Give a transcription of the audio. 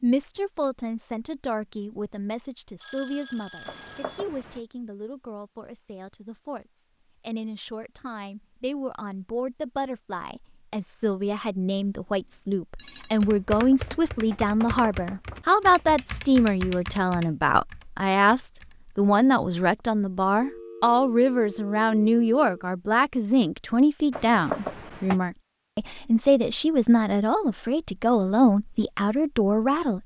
Mr. Fulton sent a darky with a message to Sylvia's mother that he was taking the little girl for a sail to the forts, and in a short time they were on board the Butterfly, as Sylvia had named the white sloop, and were going swiftly down the harbor. "How about that steamer you were telling about?" I asked. "The one that was wrecked on the bar?" "All rivers around New York are black as ink 20 feet down," remarked, and say that she was not at all afraid to go alone. The outer door rattled,